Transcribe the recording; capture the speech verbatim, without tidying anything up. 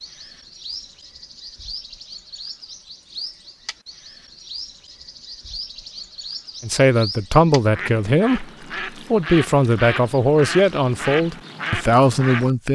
And say that the tumble that killed him would be from the back of a horse, yet unfold a thousand and one things.